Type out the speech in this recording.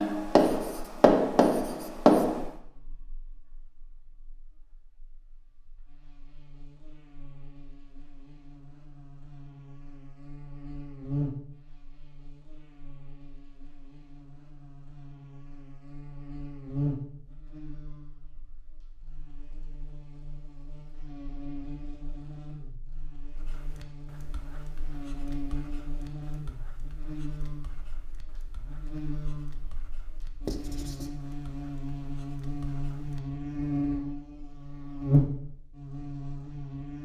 (no speech)